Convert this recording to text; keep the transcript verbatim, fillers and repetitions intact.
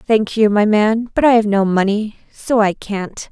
Thank you, my man, but I have no money, so I can't.